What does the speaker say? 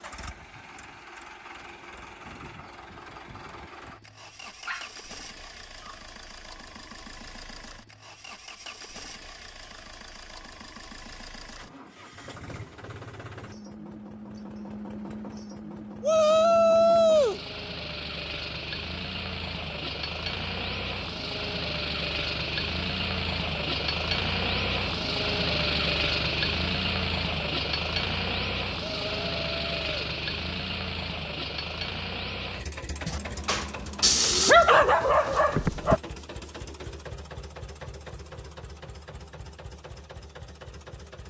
(no speech)